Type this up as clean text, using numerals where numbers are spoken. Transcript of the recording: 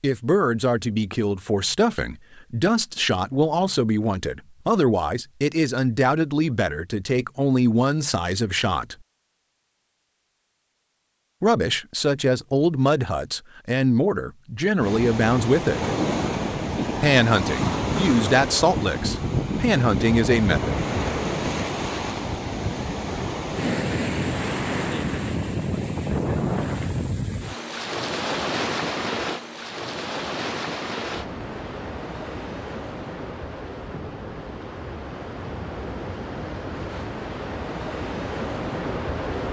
If birds are to be killed for stuffing, dust shot will also be wanted. Otherwise, it is undoubtedly better to take only one size of shot. Rubbish, such as old mud huts and mortar, generally abounds with it. Panhunting, used at salt licks. Panhunting is a method.